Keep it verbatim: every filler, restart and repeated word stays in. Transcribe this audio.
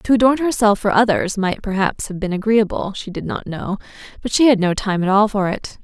To adorn herself for others might perhaps have been agreeable, she did not know, but she had no time at all for it.